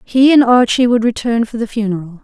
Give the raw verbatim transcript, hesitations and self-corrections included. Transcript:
He and Archie would return for the funeral.